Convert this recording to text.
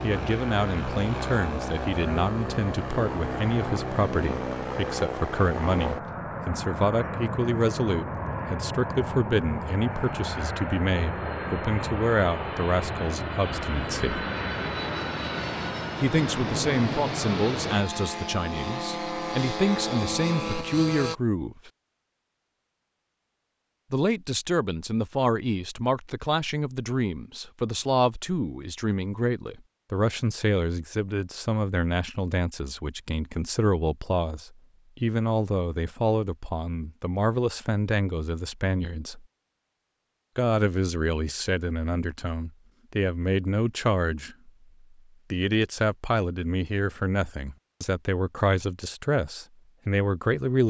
He had given out in plain terms that he did not intend to part with any of his property, except for current money, and Servadac, equally resolute, had strictly forbidden any purchases to be made, hoping to wear out the rascal's obstinacy. He thinks with the same thought symbols as does the Chinese, and he thinks in the same peculiar groove. The late disturbance in the Far East marked the clashing of the dreams, for the Slav too is dreaming greatly. The Russian sailors exhibited some of their national dances which gained considerable applause, even although they followed upon the marvelous fandangos of the Spaniards. "God of Israel," he said in an undertone, "they have made no charge. The idiots have piloted me here for nothing." That they were cries of distress, and they were greatly relieved